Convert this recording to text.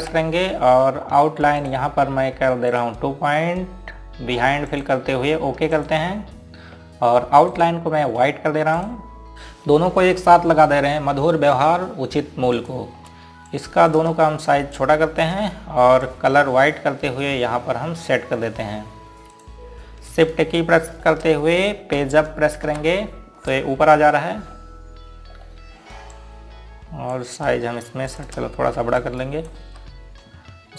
करेंगे और आउटलाइन यहाँ पर मैं कर दे रहा हूँ 2 पॉइंट, बिहाइंड फिल करते हुए ओके करते हैं और आउटलाइन को मैं वाइट कर दे रहा हूँ। दोनों को एक साथ लगा दे रहे हैं, मधुर व्यवहार उचित मूल को। इसका दोनों का हम साइज छोटा करते हैं और कलर वाइट करते हुए यहाँ पर हम सेट कर देते हैं। शिफ्ट की प्रेस करते हुए पेज अप प्रेस करेंगे तो ये ऊपर आ जा रहा है और साइज हम इसमें सेट कर थोड़ा सा बड़ा कर लेंगे।